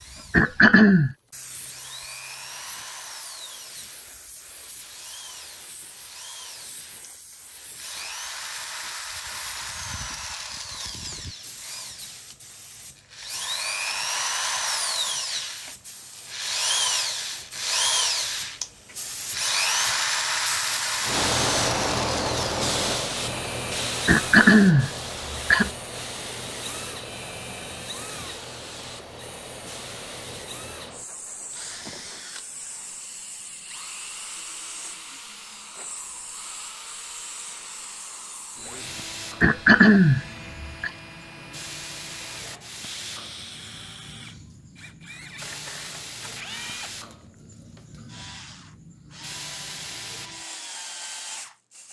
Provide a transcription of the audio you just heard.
(no speech)